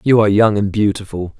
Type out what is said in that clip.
You are young and beautiful.